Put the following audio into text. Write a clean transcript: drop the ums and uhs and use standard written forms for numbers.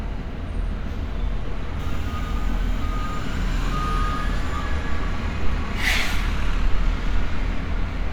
(no speech)